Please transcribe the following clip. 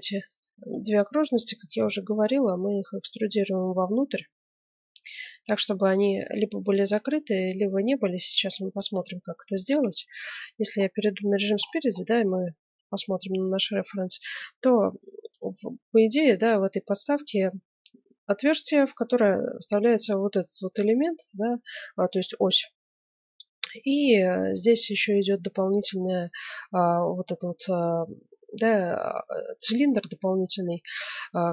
Эти две окружности, как я уже говорила, мы их экструдируем вовнутрь, так, чтобы они либо были закрыты, либо не были. Сейчас мы посмотрим, как это сделать. Если я перейду на режим спереди, да, и мы посмотрим на наш референс, то, по идее, да, в этой подставке отверстие, в которое вставляется вот этот вот элемент, да, то есть ось. И здесь еще идет дополнительная вот этот вот, да, цилиндр дополнительный,